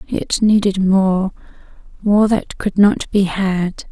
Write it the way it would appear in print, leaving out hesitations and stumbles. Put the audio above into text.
It needed more that could not be had.